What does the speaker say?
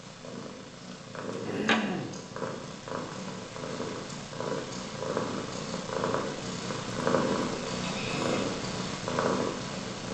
(no speech)